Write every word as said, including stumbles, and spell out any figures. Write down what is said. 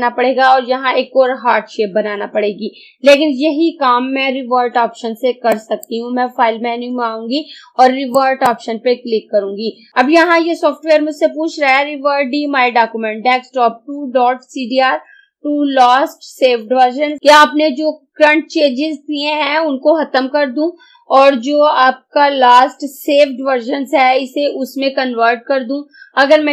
पड़ेगा और यहाँ एक और हार्ट शेप बनाना पड़ेगी। लेकिन यही काम मैं रिवर्ट ऑप्शन से कर सकती हूँ। मैं फाइल मेन्यू में आऊंगी और रिवर्ट ऑप्शन पे क्लिक करूंगी। अब यहाँ ये सॉफ्टवेयर मुझसे पूछ रहा है revert D my document desktop to dot C D R to lost saved version. क्या आपने जो करंट चेंजेस दिए हैं उनको खत्म कर दूं और जो आपका लास्ट सेव्ड वर्जन है इसे उसमें कन्वर्ट कर दूं। अगर मैं